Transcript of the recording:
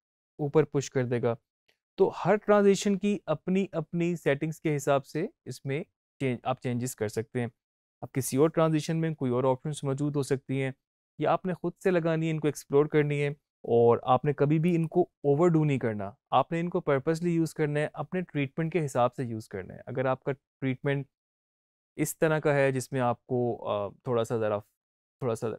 ऊपर पुश कर देगा। तो हर ट्रांजिशन की अपनी अपनी सेटिंग्स के हिसाब से इसमें आप चेंजेस कर सकते हैं। अब किसी और ट्रांजिशन में कोई और ऑप्शंस मौजूद हो सकती हैं, या आपने खुद से लगानी है, इनको एक्सप्लोर करनी है, और आपने कभी भी इनको ओवरडू नहीं करना। आपने इनको पर्पसली यूज़ करना है, अपने ट्रीटमेंट के हिसाब से यूज़ करना है। अगर आपका ट्रीटमेंट इस तरह का है जिसमें आपको थोड़ा सा